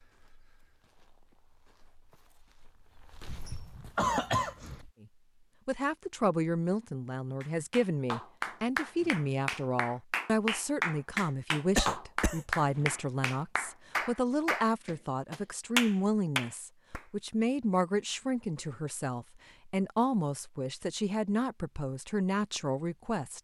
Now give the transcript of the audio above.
With half the trouble your Milton landlord has given me, and defeated me after all, I will certainly come if you wish it, replied Mr. Lennox, with a little afterthought of extreme willingness, which made Margaret shrink into herself, and almost wish that she had not proposed her natural request.